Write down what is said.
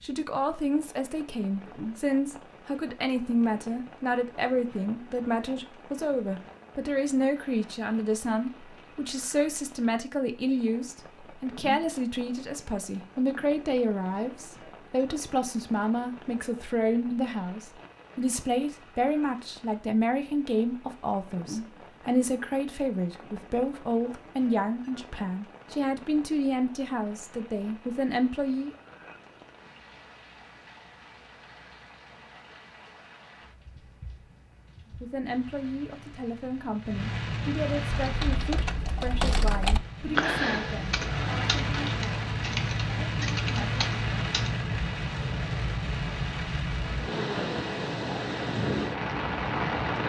She took all things as they came, since how could anything matter now that everything that mattered was over? But there is no creature under the sun which is so systematically ill-used and carelessly treated as Pussy. When the great day arrives, Lotus Blossom's mama makes a throne in the house. It is played very much like the American game of authors, and is a great favorite with both old and young in Japan. She had been to the empty house that day with an employee of the telephone company, who had extracted a foot of precious wine, putting aside them.